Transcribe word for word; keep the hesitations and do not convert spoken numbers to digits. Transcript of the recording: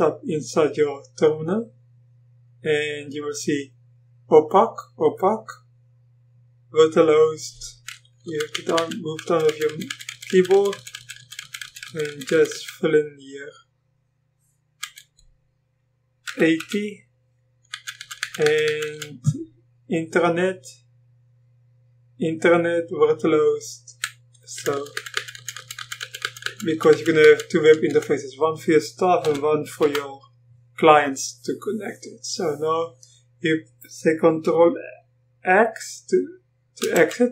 tap inside your terminal and you will see opaque, opaque, virtualized. You have to down, move down with your keyboard and just fill in here eighty and internet, internet virtualized. So because you're going to have two web interfaces, one for your staff and one for your clients to connect it. So now you say Control X to, to exit.